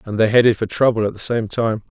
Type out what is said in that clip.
and they're headed for trouble at the same time.